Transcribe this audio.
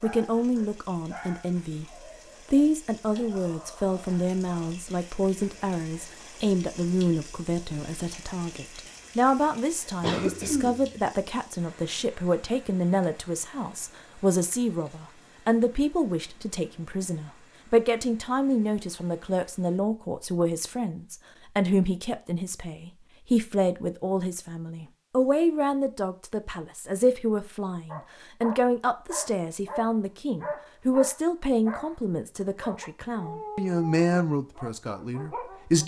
We can only look on and envy." These and other words fell from their mouths like poisoned arrows aimed at the ruin of Corvetto as at a target. Now about this time it was discovered that the captain of the ship who had taken Nennella to his house was a sea robber, and the people wished to take him prisoner. But getting timely notice from the clerks in the law courts who were his friends, and whom he kept in his pay, he fled with all his family. Away ran the dog to the palace as if he were flying, and going up the stairs he found the king, who was still paying compliments to the country clown. "Young man," wrote the Prescott leader, "is